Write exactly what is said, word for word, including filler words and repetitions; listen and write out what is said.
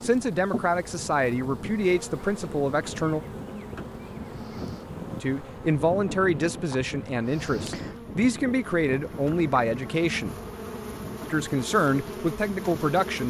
Since a democratic society repudiates the principle of external to involuntary disposition and interest, these can be created only by education. Factors concerned with technical production